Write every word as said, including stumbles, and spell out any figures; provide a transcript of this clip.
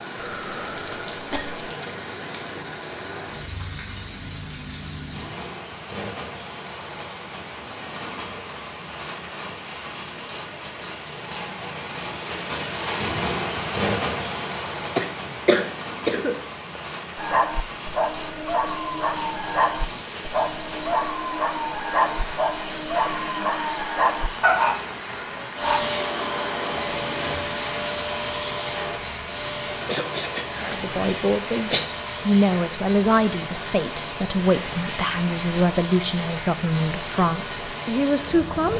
The boy boldly. You know as well as I do the fate that awaits me at the hands of the revolutionary government of France. He was too clumsy